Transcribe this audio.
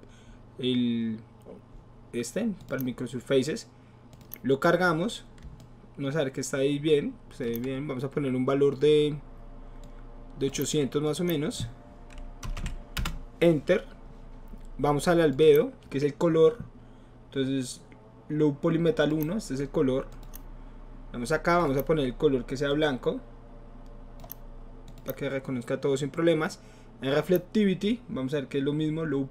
para el Microsurfaces, lo cargamos, vamos a ver que está ahí bien, se ve bien, vamos a poner un valor de 800 más o menos, Enter, vamos al albedo, que es el color, entonces Low Polymetal 1, este es el color, vamos acá, vamos a poner el color que sea blanco, para que reconozca todo sin problemas. En Reflectivity, vamos a ver que es lo mismo, Low